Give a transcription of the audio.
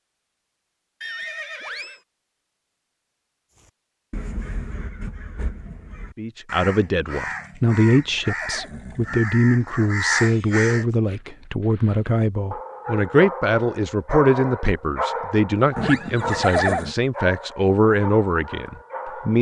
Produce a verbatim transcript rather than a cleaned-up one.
Beach out of a dead one. Now the eight ships, with their demon crews, sailed way over the lake toward Maracaibo. When a great battle is reported in the papers, they do not keep emphasizing the same facts over and over again.